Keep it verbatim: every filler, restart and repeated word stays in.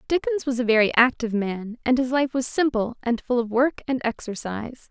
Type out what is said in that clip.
Dickens was a very active man, and his life was simple and full of work and exercise.